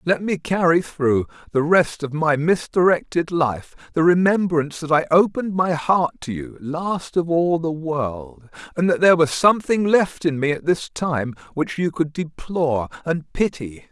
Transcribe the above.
Let me carry through the rest of my misdirected life the remembrance that I opened my heart to you last of all the world, and that there was something left in me at this time which you could deplore and pity.